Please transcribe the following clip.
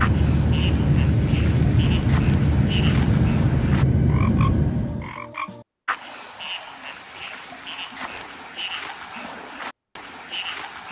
(no speech)